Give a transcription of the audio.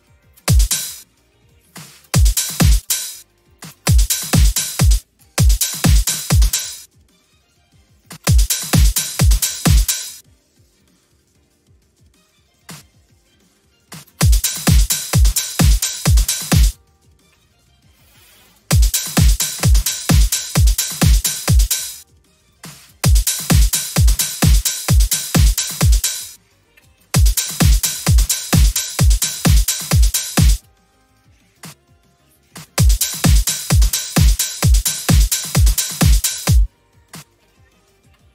(no speech)